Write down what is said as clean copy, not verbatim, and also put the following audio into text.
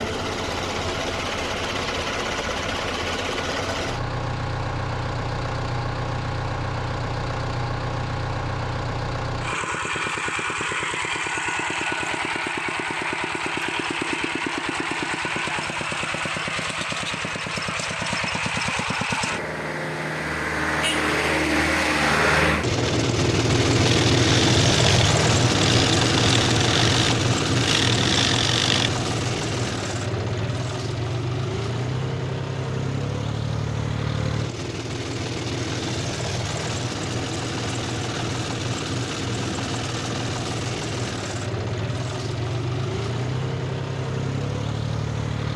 (no speech)